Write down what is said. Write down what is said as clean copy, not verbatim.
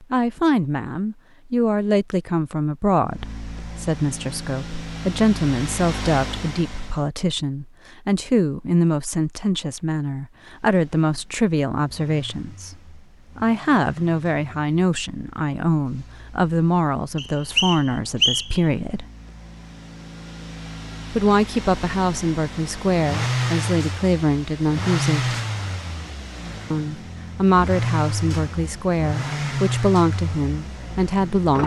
"I find, ma'am, you are lately come from abroad," said Mr. Scrope, a gentleman self-dubbed a deep politician, and who, in the most sententious manner, uttered the most trivial observations. "I have no very high notion, I own, of the morals of those foreigners at this period." But why keep up a house in Berkeley Square, as Lady Clavering did not use it? A moderate house in Berkeley Square, which belonged to him, and had belonged